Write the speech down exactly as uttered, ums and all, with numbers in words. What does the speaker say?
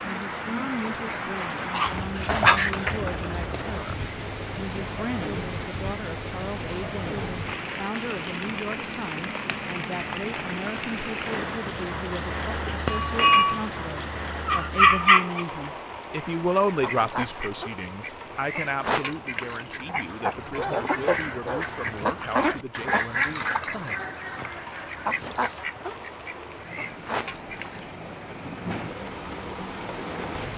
Missus Brown mentors Brandon, and on the way he enjoyed the night terror. Missus Brandon was the daughter of Charles A. Denny, founder of the New York Sun, and that great American patriot of liberty who was a trusted associate and counselor of Abraham Lincoln. If you will only drop these proceedings, I can absolutely guarantee you that the prisoners will be removed from the workhouse to the jail and leave. Fine.